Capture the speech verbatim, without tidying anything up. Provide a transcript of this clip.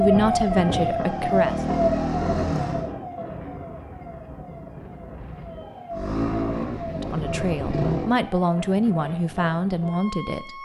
would not have ventured a caress. On a trail might belong to anyone who found and wanted it.